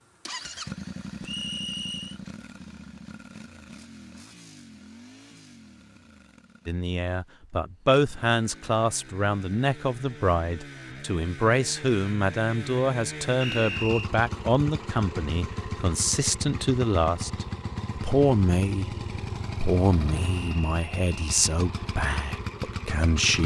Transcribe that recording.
In the air, but both hands clasped round the neck of the bride, to embrace whom Madame Dor has turned her broad back on the company, consistent to the last. Poor me, my head is so bad, what can she